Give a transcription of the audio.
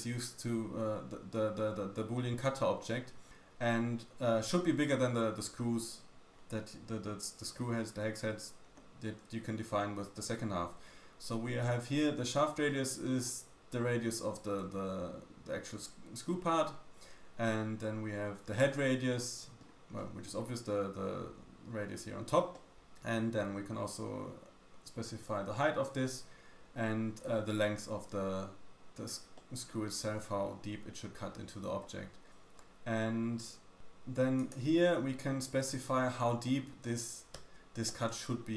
used to the Boolean cutter object, and should be bigger than the screws that the screw heads, the hex heads that you can define with the second half. So we have here the shaft radius is the radius of the actual screw part, and then we have the head radius, well, which is obvious, the radius here on top, and then we can also specify the height of this and the length of the screw itself, how deep it should cut into the object. And then here we can specify how deep this cut should be.